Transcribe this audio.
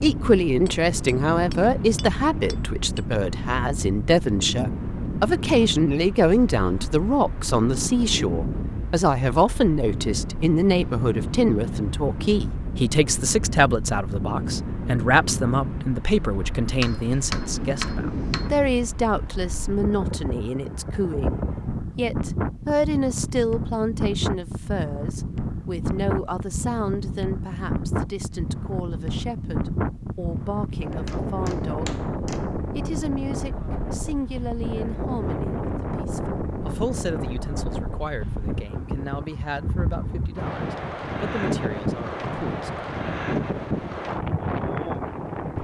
Equally interesting, however, is the habit which the bird has in Devonshire of occasionally going down to the rocks on the seashore, as I have often noticed in the neighbourhood of Tinmouth and Torquay. He takes the 6 tablets out of the box and wraps them up in the paper which contained the incense guessed about. There is doubtless monotony in its cooing, yet heard in a still plantation of firs, with no other sound than perhaps the distant call of a shepherd or barking of a farm dog, it is a music singularly in harmony with the peaceful. A full set of the utensils required for the game can now be had for about $50, but the materials are of course